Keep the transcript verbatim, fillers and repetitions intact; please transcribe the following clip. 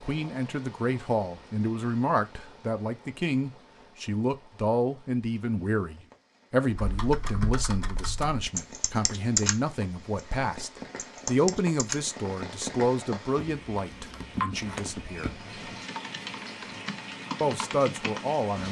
The queen entered the great hall, and it was remarked that, like the king, she looked dull and even weary. Everybody looked and listened with astonishment, comprehending nothing of what passed. The opening of this door disclosed a brilliant light, and she disappeared. Twelve studs were all on her